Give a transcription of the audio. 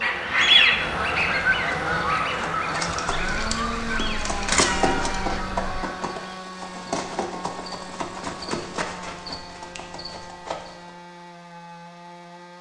(no speech)